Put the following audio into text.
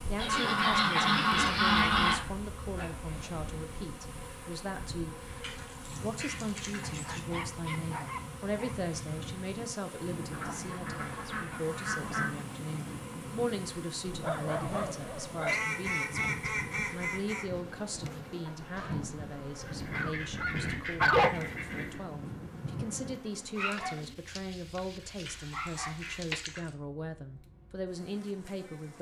The answer of the calculator is to hear from the call icon chart or repeat was that to what is thy duty towards thy neighbour? On every Thursday she made herself at liberty to see her tenants from 4 to 6 in the afternoon. Mornings would have suited my lady better as far as convenience went, and I believe the old custom had been to have these levées as her ladyship was to call her held before 12. She considered these 2 latter as betraying a vulgar taste in the person who chose to gather or wear them, for there was an Indian paper with